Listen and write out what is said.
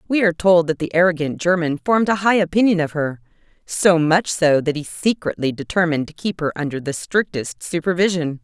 We are told that the arrogant German formed a high opinion of her, so much so that he secretly determined to keep her under the strictest supervision.